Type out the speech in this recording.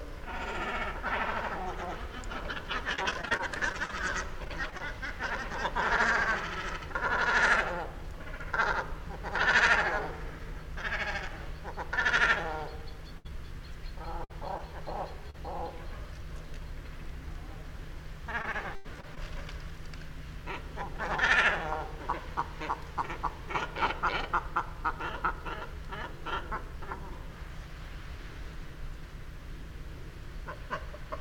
(no speech)